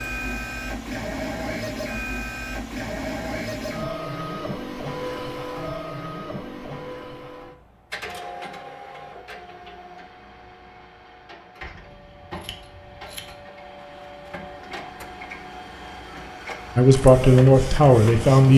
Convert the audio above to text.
I was brought to the North Tower. They found me